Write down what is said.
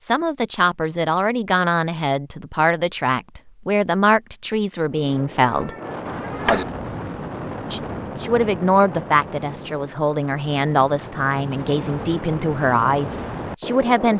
Some of the choppers had already gone on ahead to the part of the tract where the marked trees were being felled. She would have ignored the fact that Esther was holding her hand all this time and gazing deep into her eyes. She would have been